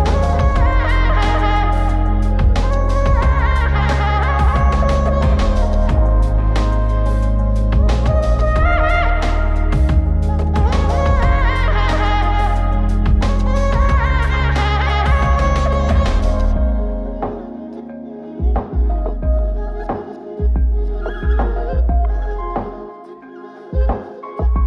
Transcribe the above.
(no speech)